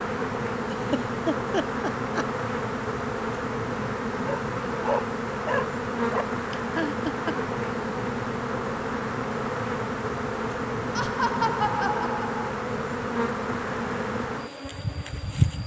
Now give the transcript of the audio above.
(no speech)